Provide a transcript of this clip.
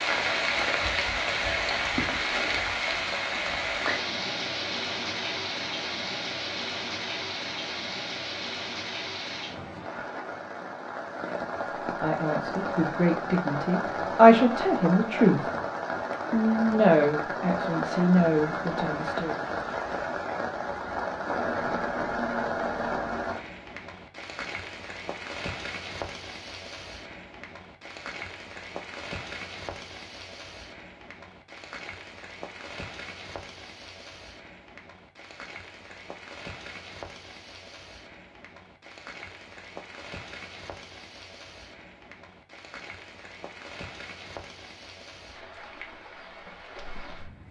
I answered with great dignity. I shall tell him the truth. No, Excellency, no, returned the steward.